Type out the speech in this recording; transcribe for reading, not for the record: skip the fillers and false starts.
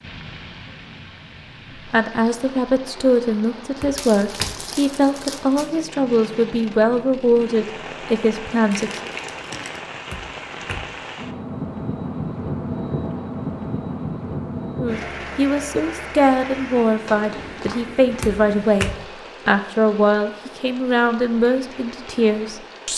And as the rabbit stood and looked at his work, he felt that all his troubles would be well rewarded if his plan succeeded. He was so scared and horrified that he fainted right away. After a while, he came around and burst into tears.